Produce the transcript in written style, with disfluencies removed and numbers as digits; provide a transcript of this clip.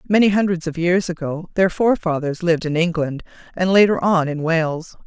Many hundreds of years ago, their forefathers lived in England and later on in Wales.